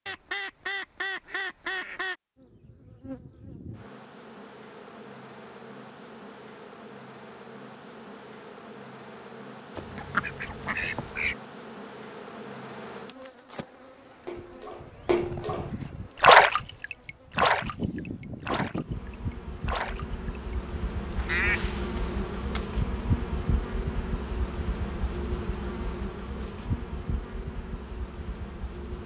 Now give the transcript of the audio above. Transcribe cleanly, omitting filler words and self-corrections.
(no speech)